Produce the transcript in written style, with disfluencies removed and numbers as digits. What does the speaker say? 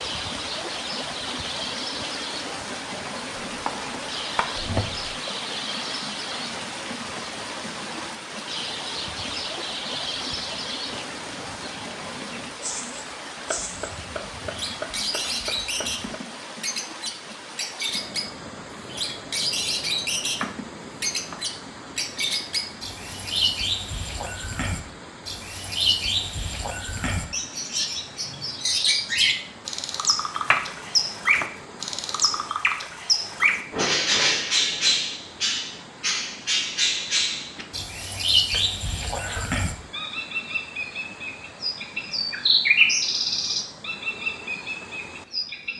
(no speech)